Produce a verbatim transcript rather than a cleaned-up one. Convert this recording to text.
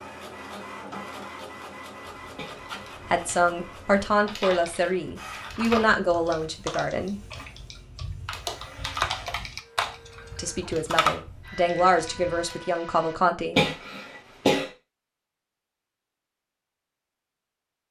had sung Partant pour la Syrie, we will not go alone to the garden. To speak to his mother, Danglars to converse with young Cavalcanti.